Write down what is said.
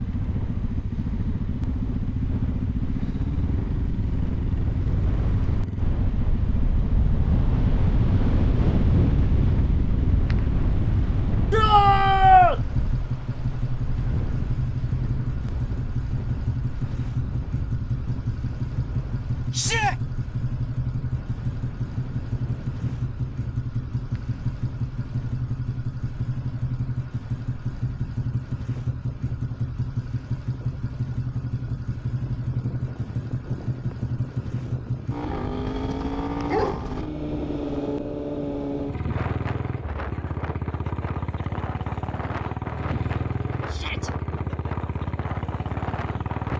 Shit! Shit!